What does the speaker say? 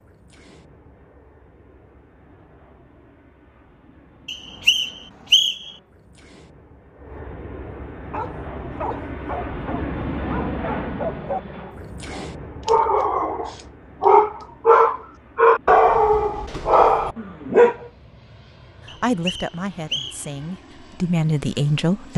I'd lift up my head and sing, demanded the angel